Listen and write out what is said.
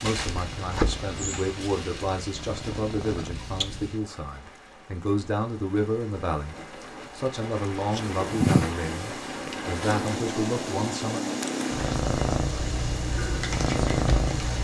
Most of my time is spent in the great wood that rises just above the village and climbs the hillside, and goes down to the river and the valley. Such another long, lovely valley range as that on which we looked one summer.